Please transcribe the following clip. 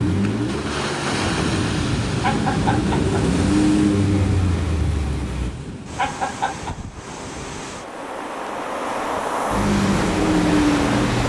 (no speech)